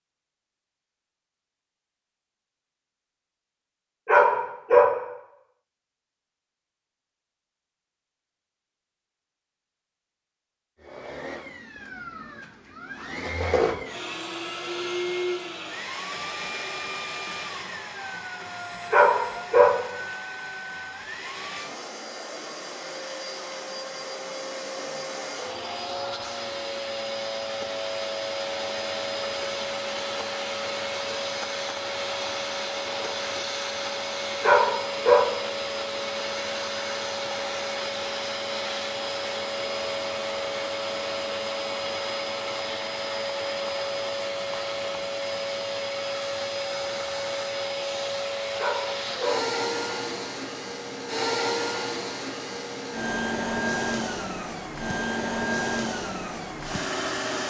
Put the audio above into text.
(no speech)